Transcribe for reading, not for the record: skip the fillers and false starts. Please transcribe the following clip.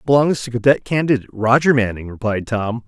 belongs to cadet candidate Roger Manning, replied Tom.